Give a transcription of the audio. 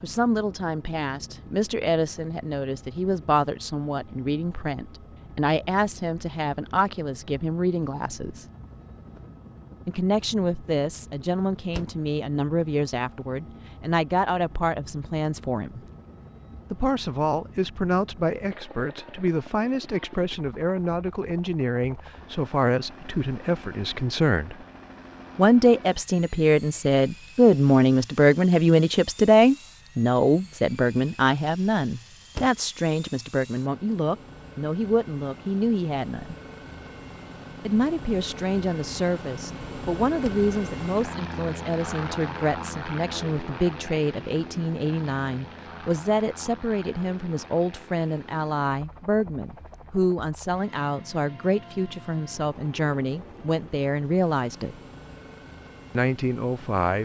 For some little time past, Mr. Edison had noticed that he was bothered somewhat in reading print, and I asked him to have an oculist give him reading glasses. In connection with this, a gentleman came to me a number of years afterward, and I got out a part of some plans for him. The Parseval is pronounced by experts to be the finest expression of aeronautical engineering so far as Teuton effort is concerned. One day Epstein appeared and said, "Good morning, Mr. Bergman. Have you any chips today?" "No," said Bergman, "I have none." "That's strange, Mr. Bergman. Won't you look?" No, he wouldn't look. He knew he had none. It might appear strange on the surface, but one of the reasons that most influenced Edison toward Gretz in connection with the big trade of 1889 was that it separated him from his old friend and ally, Bergman, who, on selling out, saw a great future for himself in Germany, went there and realized it. 1905,